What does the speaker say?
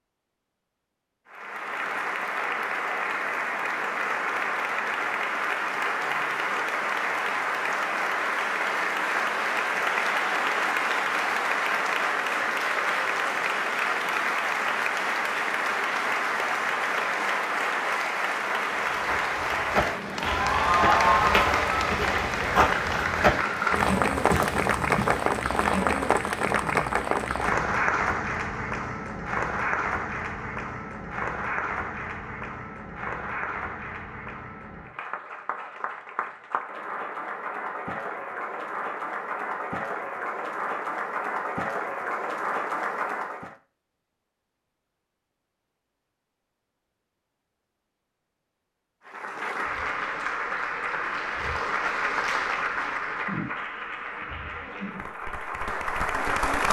(no speech)